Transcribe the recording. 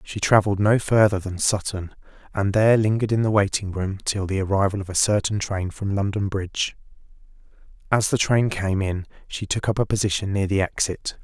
She travelled no further than Sutton, and there lingered in the waiting room till the arrival of a certain train from London Bridge. As the train came in, she took up a position near the exit,